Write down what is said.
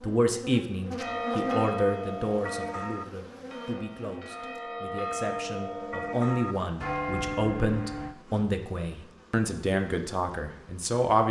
Towards evening, he ordered the doors of the Louvre to be closed, with the exception of only one, which opened on the quay. Turns a damn good talker, and so obvious